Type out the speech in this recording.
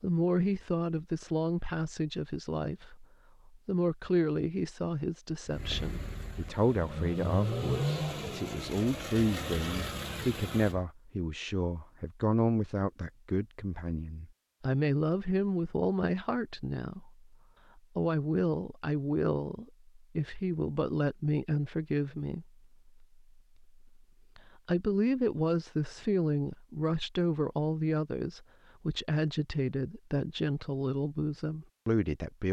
The more he thought of this long passage of his life, the more clearly he saw his deception. He told Elfrida afterwards that it was all true things. He could never, he was sure, have gone on without that good companion. I may love him with all my heart now. Oh, I will, if he will but let me and forgive me. I believe it was this feeling rushed over all the others which agitated that gentle little bosom. Included that Bill